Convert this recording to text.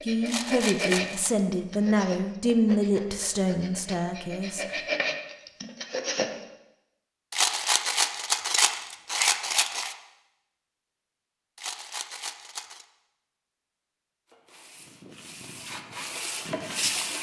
He hurriedly ascended the narrow, dimly lit stone staircase.